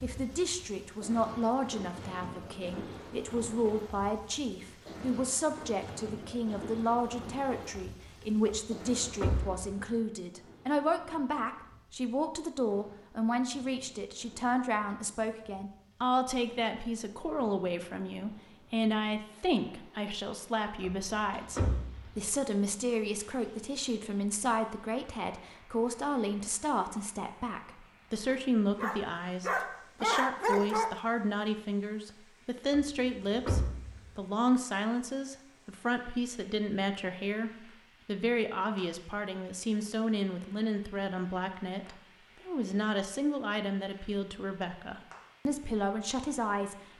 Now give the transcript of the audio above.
If the district was not large enough to have a king, it was ruled by a chief, who was subject to the king of the larger territory in which the district was included. "And I won't come back." She walked to the door, and when she reached it, she turned round and spoke again. "I'll take that piece of coral away from you, and I think I shall slap you besides." This sudden mysterious croak that issued from inside the great head caused Arline to start and step back. The searching look of the eyes, the sharp voice, the hard knotty fingers, the thin straight lips, the long silences, the front piece that didn't match her hair, the very obvious parting that seemed sewn in with linen thread on black net. There was not a single item that appealed to Rebecca. His pillow and shut his eyes